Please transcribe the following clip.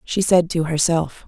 she said to herself.